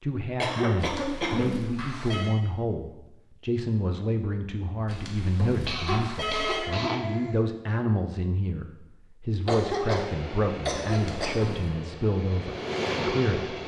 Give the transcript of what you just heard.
2 half-words, making the equal 1 whole. Jason was laboring too hard to even notice the insult. Why did you read those animals in here? His voice cracked and broke as anger choked him and spilled over. Clearly,